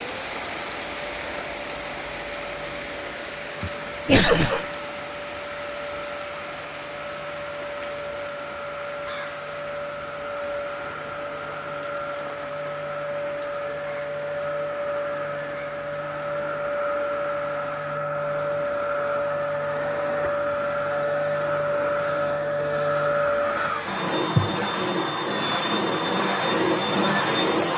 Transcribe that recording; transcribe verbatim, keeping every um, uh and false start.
(no speech)